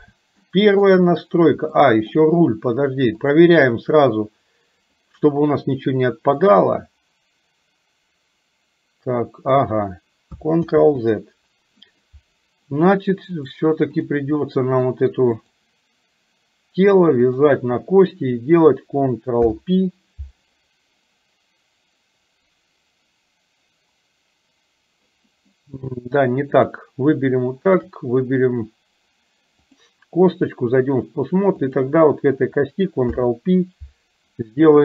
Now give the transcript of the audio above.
Первая настройка. Еще руль, подожди. Проверяем сразу, чтобы у нас ничего не отпадало. Так, ага. Ctrl-Z. Значит, все-таки придется нам вот эту тело вязать на кости и делать Ctrl-P. Да, не так. Выберем вот так. Выберем косточку, зайдем в просмотр. И тогда вот в этой кости Ctrl-P сделаем